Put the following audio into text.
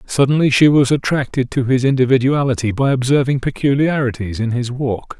Suddenly she was attracted to his individuality by observing peculiarities in his walk.